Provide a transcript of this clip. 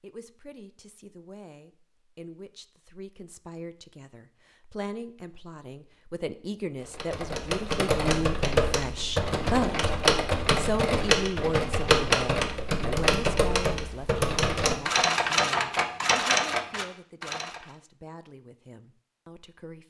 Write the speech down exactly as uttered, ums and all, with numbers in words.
It was pretty to see the way in which the three conspired together, planning and plotting with an eagerness that was beautifully green and fresh. But so the evening wore itself away, and when Miss Fowler was left alone, he did not feel that the day had passed badly with him. Now to curry